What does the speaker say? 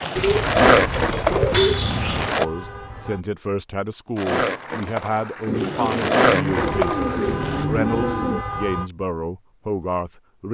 Since it first had a school, we have had only 5 newspapers: Reynolds, Gainsborough, Hogarth,